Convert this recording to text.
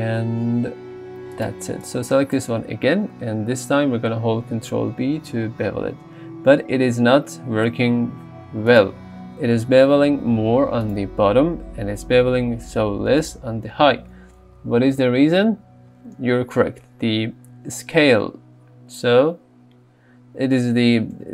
And that's it. So select this one again, and this time we're going to hold Ctrl B to bevel it, but it is not working well. It is beveling more on the bottom and it's beveling so less on the high. What is the reason? You're correct, the scale. So it is the